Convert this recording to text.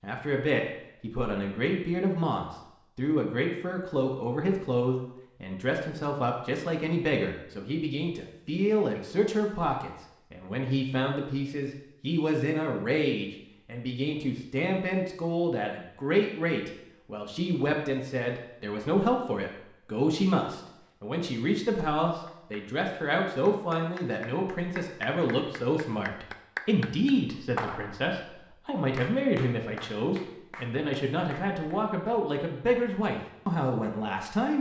After a bit he put on a great beard of moss, threw a great fur cloak over his clothes, and dressed himself up just like any beggar. So he began to feel and search her pockets, and when he found the pieces he was in a rage, and began to stamp and scold at a great rate, while she wept and said there was no help for it, go she must. And when she reached the palace they dressed her out so finely that no princess ever looked so smart. "Indeed," said the princess, "I might have married him if I chose, and then I should not have had to walk about like a beggar's wife. You know how it went last time.